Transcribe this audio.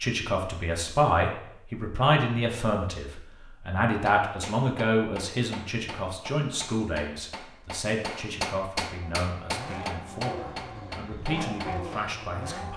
Chichikov to be a spy, he replied in the affirmative, and added that as long ago as his and Chichikov's joint school days, the said Chichikov had been known as the informer, and repeatedly been thrashed by his companions.